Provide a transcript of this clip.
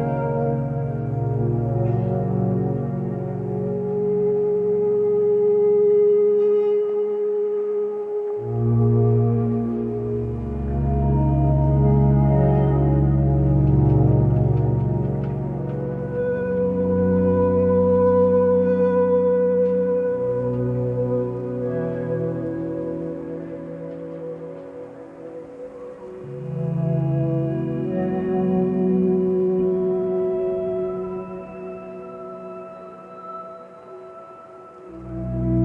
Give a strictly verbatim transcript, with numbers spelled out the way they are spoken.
(no speech)